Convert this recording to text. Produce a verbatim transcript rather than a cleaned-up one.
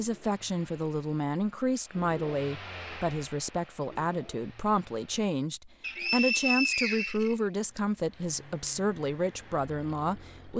His affection for the little man increased mightily, but his respectful attitude promptly changed, and a chance to reprove or discomfit his absurdly rich brother-in-law